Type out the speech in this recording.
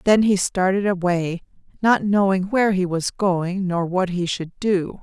Then he started away, not knowing where he was going nor what he should do.